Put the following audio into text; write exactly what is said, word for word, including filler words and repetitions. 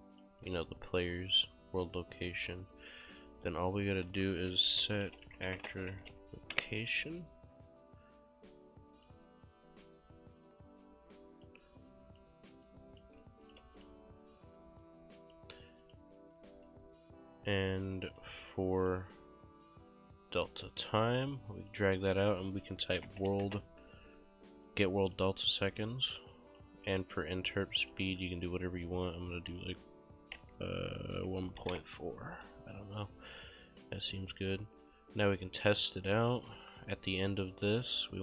you know, the player's world location, then all we gotta do is set actor location. And for delta time, we drag that out and we can type world, get world delta seconds. And for interp speed, you can do whatever you want. I'm gonna do like uh, one point four. I don't know. That seems good. Now we can test it out. At the end of this, we